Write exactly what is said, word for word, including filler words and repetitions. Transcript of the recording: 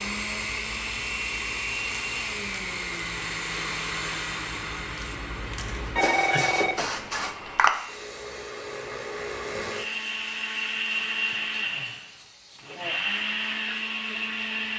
(no speech)